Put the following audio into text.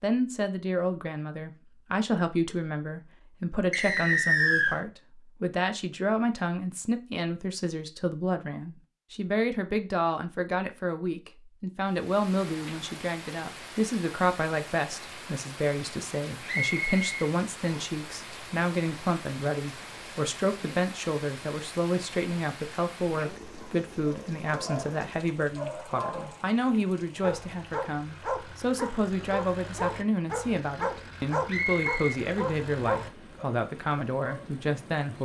Then said the dear old grandmother, "I shall help you to remember, and put a check on this unruly part." With that she drew out my tongue and snipped the end with her scissors till the blood ran. She buried her big doll and forgot it for a week, and found it well mildewed when she dragged it up. "This is the crop I like best," Mrs. Bear used to say, as she pinched the once thin cheeks, now getting plump and ruddy, or stroked the bent shoulders that were slowly straightening up with healthful work, good food, and the absence of that heavy burden, poverty. "I know he would rejoice to have her come. So suppose we drive over this afternoon and see about it." "You bully Posy every day of your life," called out the Commodore, who just then